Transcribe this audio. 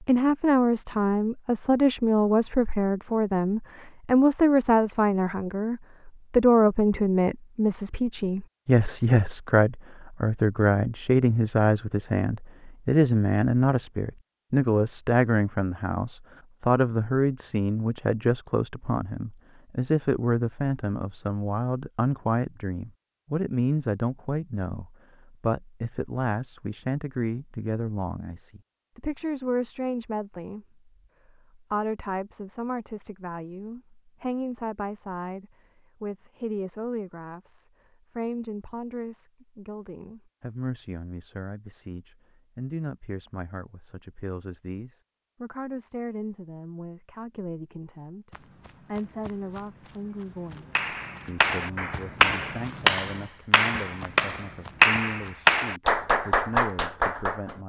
In half an hour's time a sluttish meal was prepared for them, and whilst they were satisfying their hunger, the door opened to admit Mrs. Peachey. "Yes, yes," cried Arthur Gride, shading his eyes with his hand. "It is a man, and not a spirit." Nicholas, staggering from the house, thought of the hurried scene which had just closed upon him, as if it were the phantom of some wild, unquiet dream. "What it means I don't quite know, but if it lasts we shan't agree together long, I see." The pictures were a strange medley. Autotypes of some artistic value, hanging side by side with hideous oleographs, framed in ponderous gilding. "Have mercy on me, sir, I beseech, and do not pierce my heart with such appeals as these." Ricardo stared into them with calculated contempt, and said in a rough, angry voice, "You kidding, Nicholas? Thanks, I have enough command over myself not to fling you into the street, which no age could prevent my